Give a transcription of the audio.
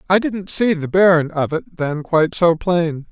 I didn't see the bearing of it then quite so plain.